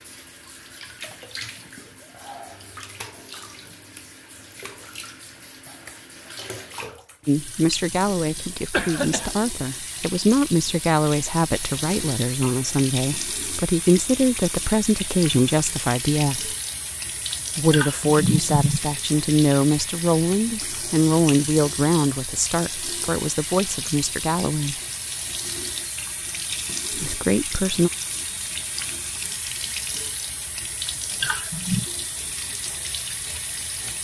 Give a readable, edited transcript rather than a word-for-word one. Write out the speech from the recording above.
Mr. Galloway could give credence to Arthur. It was not Mr. Galloway's habit to write letters on a Sunday, but he considered that the present occasion justified the act. Would it afford you satisfaction to know Mr. Rowland? And Rowland wheeled round with a start, for it was the voice of Mr. Galloway. With great personal...